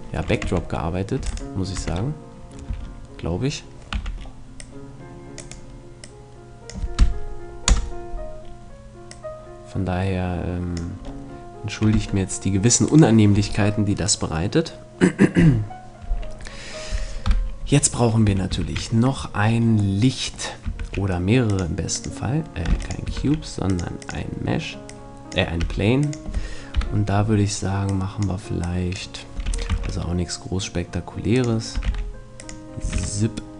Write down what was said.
ja, Backdrop gearbeitet, muss ich sagen. Glaube ich. Von daher entschuldigt mir jetzt die gewissen Unannehmlichkeiten, die das bereitet. Jetzt brauchen wir natürlich noch ein Licht oder mehrere im besten Fall. Kein Cube, sondern ein Mesh, ein Plane. Und da würde ich sagen, machen wir vielleicht, also auch nichts groß Spektakuläres. Zip.